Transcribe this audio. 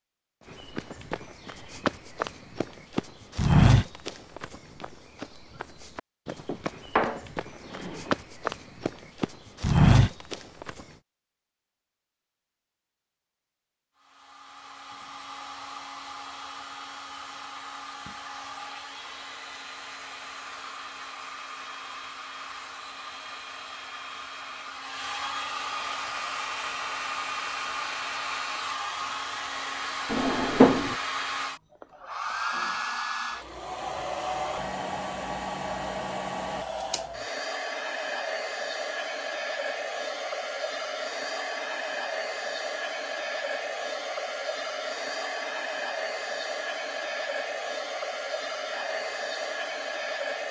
(no speech)